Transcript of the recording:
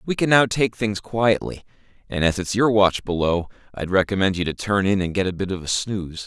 We can now take things quietly, and as it's your watch below, I'd recommend you to turn in and get a bit of a snooze.